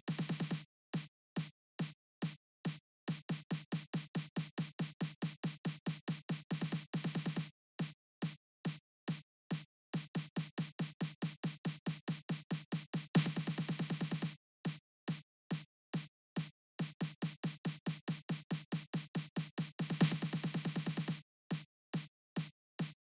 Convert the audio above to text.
(no speech)